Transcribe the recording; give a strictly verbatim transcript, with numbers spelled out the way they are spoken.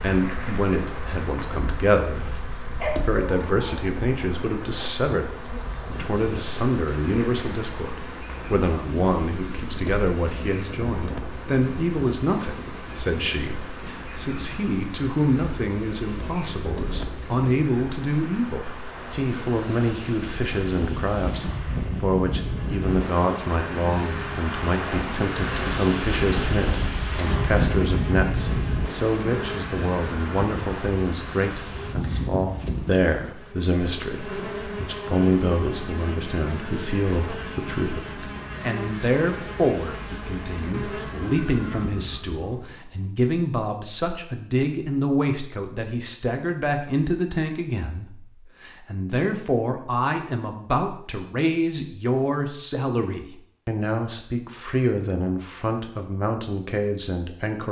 And when it had once come together, the very diversity of natures would have dissevered it, torn it asunder in universal discord. Were there not one who keeps together what he has joined, then evil is nothing, said she, since he to whom nothing is impossible is unable to do evil. Sea full of many-hued fishes and crabs, for which even the gods might long, and might be tempted to become fishers in it, and casters of nets. So rich is the world in wonderful things, great and small. There is a mystery, which only those will understand who feel the truth of it. And therefore, he continued, leaping from his stool, and giving Bob such a dig in the waistcoat that he staggered back into the tank again, and therefore I am about to raise your salary. I now speak freer than in front of mountain caves and anchor